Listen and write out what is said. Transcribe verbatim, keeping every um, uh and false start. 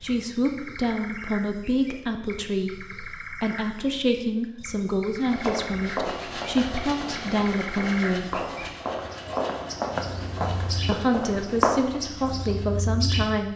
She swooped down upon a big apple tree, and after shaking some golden apples from it, she plucked down upon Yuri. The hunter pursued it hotly for some time,